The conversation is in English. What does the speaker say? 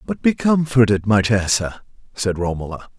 "But be comforted, my Tessa," said Romola.